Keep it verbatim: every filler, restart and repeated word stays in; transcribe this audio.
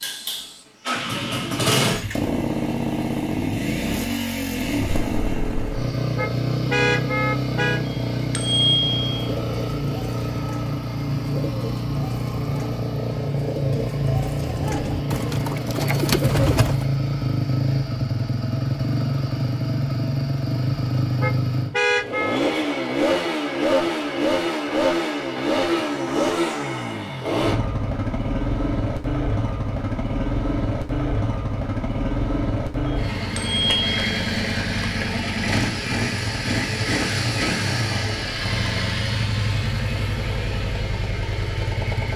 (no speech)